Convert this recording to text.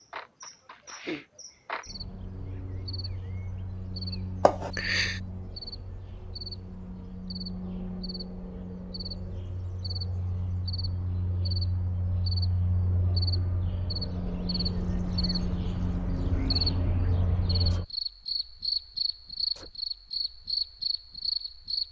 (no speech)